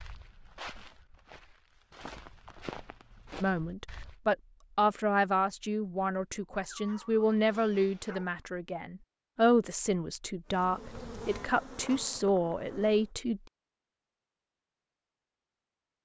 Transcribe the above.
moment. But after I have asked you 1 or 2 questions, we will never allude to the matter again. Oh, the sin was too dark. It cut too sore. It lay too deep.